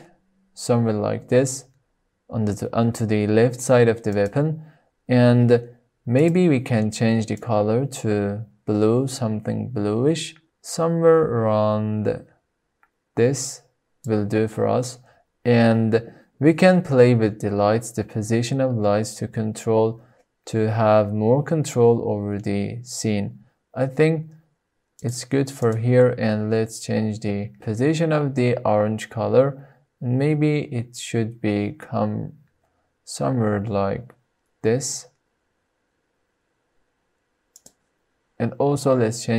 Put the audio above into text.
somewhere like this onto the left side of the weapon, and maybe we can change the color to blue, something bluish, somewhere around this will do for us. And we can play with the lights, the position of lights to have more control over the scene. I think it's good for here, and let's change the position of the orange color. Maybe it should become somewhere like this. And also let's change